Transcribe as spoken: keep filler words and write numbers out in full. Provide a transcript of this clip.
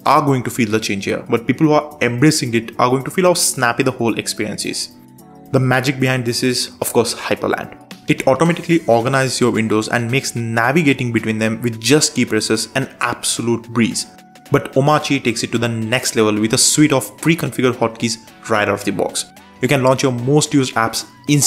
are going to feel the change here, but people who are embracing it are going to feel how snappy the whole experience is. The magic behind this is, of course, Hyperland. It automatically organizes your windows and makes navigating between them with just key presses an absolute breeze. But Omarchy takes it to the next level with a suite of pre-configured hotkeys right out of the box. You can launch your most used apps instantly